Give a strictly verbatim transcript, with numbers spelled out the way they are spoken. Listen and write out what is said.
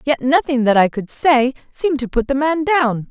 yet nothing that I could say seemed to put the man down.